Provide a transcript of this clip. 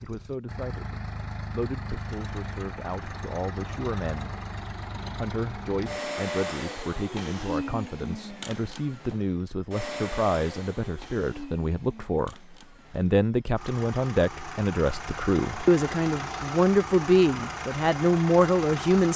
It was so decided. Loaded pistols were served out to all the sure men. Hunter, Joyce, and Redruth were taken into our confidence, and received the news with less surprise and a better spirit than we had looked for. And then the captain went on deck and addressed the crew. He was a kind of wonderful being that had no mortal or human